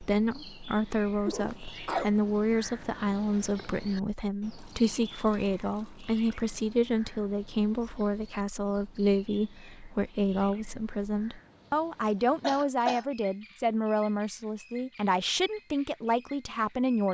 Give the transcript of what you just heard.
Then Arthur rose up, and the warriors of the islands of Britain with him, to seek for Eidoel, and they proceeded until they came before the castle of Levi, where Eidoel was imprisoned. "Oh, I don't know as I ever did," said Marilla mercilessly, "and I shouldn't think it likely to happen in your